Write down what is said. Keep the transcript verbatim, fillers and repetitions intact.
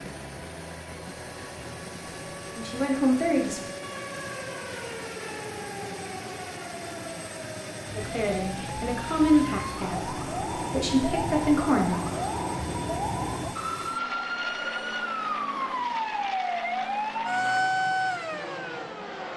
And she went home very disappointed. The Claritin in a common backpack that she picked up in Cornwall.